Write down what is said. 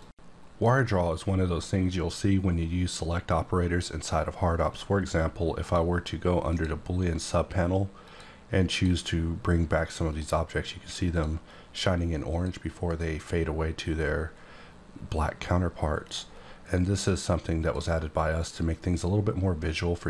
Wire draw is one of those things you'll see when you use select operators inside of HardOps. For example, if I were to go under the Boolean subpanel and choose to bring back some of these objects, you can see them shining in orange before they fade away to their black counterparts. And this is something that was added by us to make things a little bit more visual for